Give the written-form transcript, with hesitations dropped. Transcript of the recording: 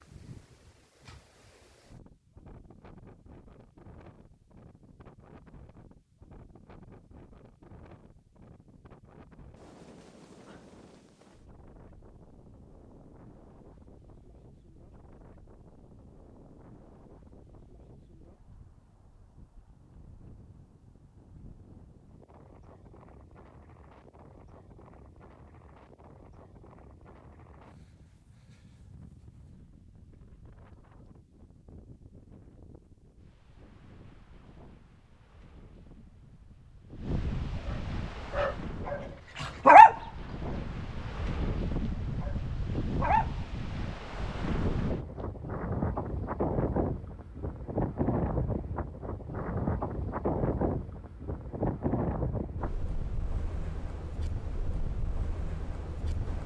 (no speech)